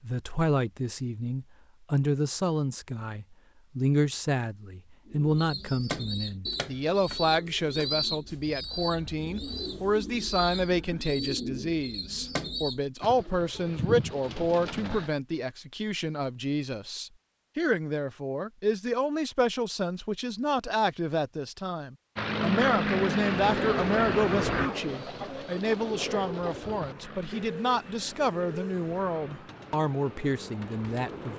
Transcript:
The twilight this evening, under the sullen sky, lingers sadly and will not come to an end. The yellow flag shows a vessel to be at quarantine or is the sign of a contagious disease. Forbids all persons, rich or poor, to prevent the execution of Jesus. Hearing, therefore, is the only special sense which is not active at this time. America was named after Amerigo Vespucci, a naval astronomer of Florence, but he did not discover the New World. Far more piercing than that of